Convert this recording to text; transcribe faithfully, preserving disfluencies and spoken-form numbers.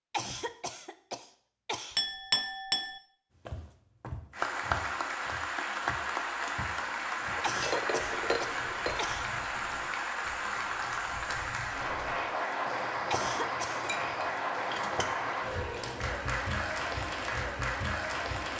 (no speech)